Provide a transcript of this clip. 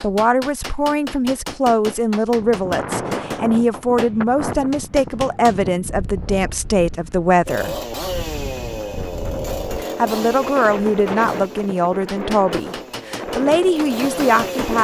The water was pouring from his clothes in little rivulets, and he afforded most unmistakable evidence of the damp state of the weather. Of a little girl who did not look any older than Toby. The lady who usually occupied